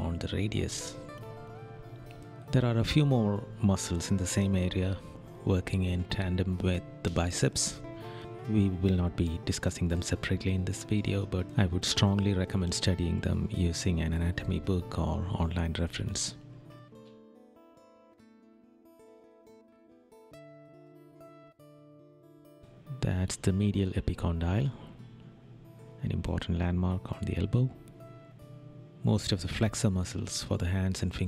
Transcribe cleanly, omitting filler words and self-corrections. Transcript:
on the radius. There are a few more muscles in the same area working in tandem with the biceps. We will not be discussing them separately in this video, but I would strongly recommend studying them using an anatomy book or online reference. That's the medial epicondyle, an important landmark on the elbow. Most of the flexor muscles for the hands and fingers